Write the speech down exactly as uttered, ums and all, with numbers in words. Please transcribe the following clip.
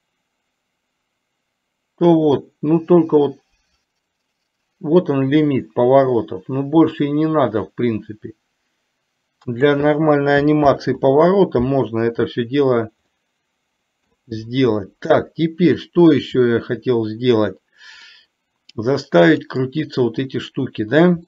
то вот, ну только вот, вот он лимит поворотов. Ну больше и не надо в принципе. Для нормальной анимации поворота можно это все дело сделать. Так, теперь что еще я хотел сделать? Заставить крутиться вот эти штуки, да?